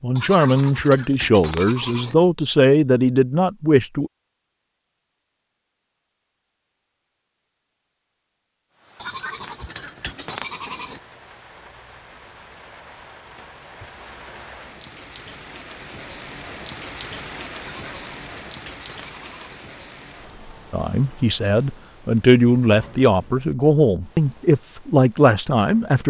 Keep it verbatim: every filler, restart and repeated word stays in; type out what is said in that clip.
Moncharmin shrugged his shoulders, as though to say that he did not wish to time, he said, until you left the opera to go home. If, like last time, after